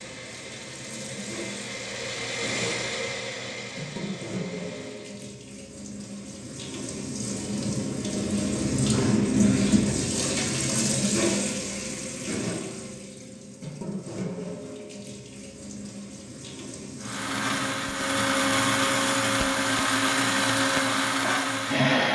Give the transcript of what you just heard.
(no speech)